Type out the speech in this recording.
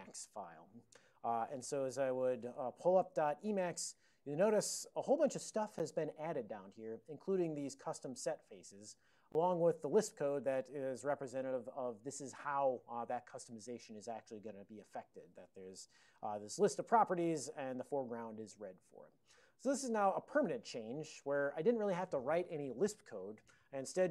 .emacs file. And so as I would pull up .emacs, you'll notice a whole bunch of stuff has been added down here, including these custom set faces, along with the Lisp code that is representative of this is how that customization is actually going to be affected, that there's this list of properties and the foreground is red for it. So this is now a permanent change where I didn't really have to write any Lisp code. Instead,